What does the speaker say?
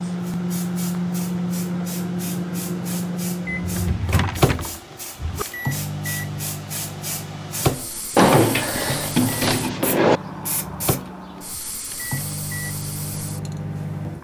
(no speech)